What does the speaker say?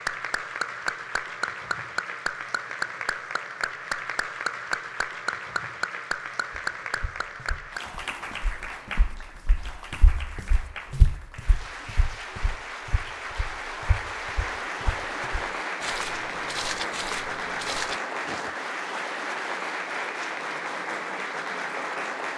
(no speech)